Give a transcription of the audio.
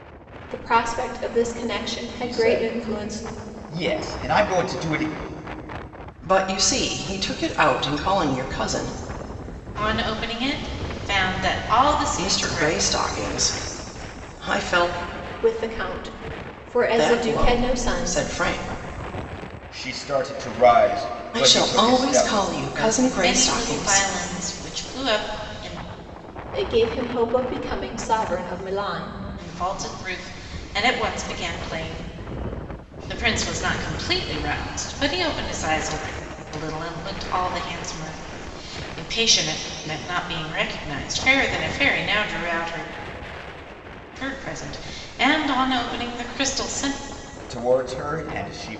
The prospect of this connection had great influence. Yes, and I'm going to do it again. But you see, he took it out in calling your cousin. On opening it, found that all the Mr. Greystockings. I felt with the Count, for as the Duke had no son, said Frank. She started to rise. I shall always call you Cousin Greystockings. Violins which flew up and it gave him hope of becoming sovereign of Milan. And vaulted roof, and at once began playing. The prince was not completely roused, but he opened his eyes a little and looked all the handsomer. Impatient at not being recognized, Fairer than a Fairy now drew out her third present, and on opening the crystal sent towards her, and she